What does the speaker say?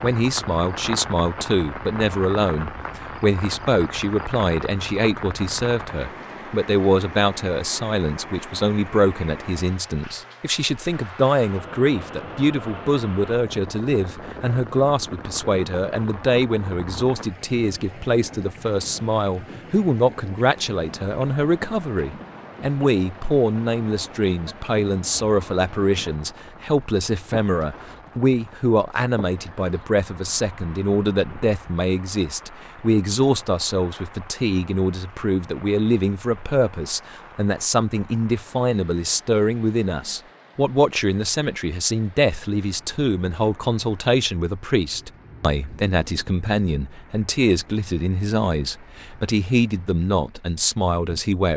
When he smiled, she smiled too, but never alone. When he spoke, she replied, and she ate what he served her. But there was about her a silence which was only broken at his instance. If she should think of dying of grief, that beautiful bosom would urge her to live, and her glass would persuade her, and the day when her exhausted tears give place to the first smile, who will not congratulate her on her recovery? And we, poor nameless dreams, pale and sorrowful apparitions, helpless ephemera, we who are animated by the breath of a second in order that death may exist, we exhaust ourselves with fatigue in order to prove that we are living for a purpose, and that something indefinable is stirring within us. What watcher in the cemetery has seen death leave his tomb and hold consultation with a priest? I, then at his companion, and tears glittered in his eyes, but he heeded them not, and smiled as he wept.